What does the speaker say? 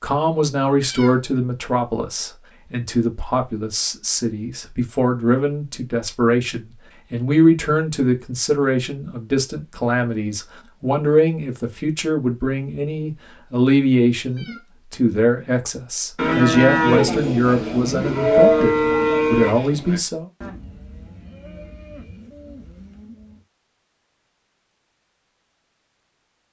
Calm was now restored to the metropolis and to the populous cities before driven to desperation, and we returned to the consideration of distant calamities, wondering if the future would bring any alleviation to their excess. As yet, Western Europe was uninfected. Would it always be so?